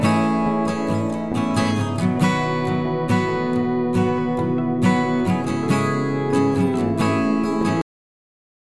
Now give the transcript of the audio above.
(no speech)